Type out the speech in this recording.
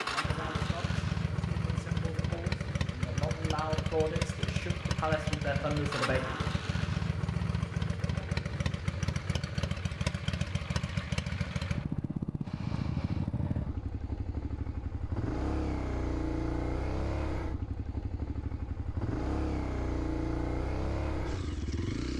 Not loud recordings that shook the palace with their thunder for the baby.